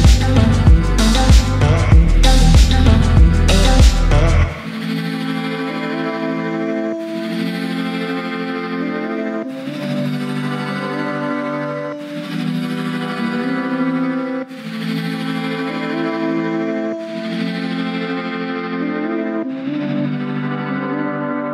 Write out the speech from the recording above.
(no speech)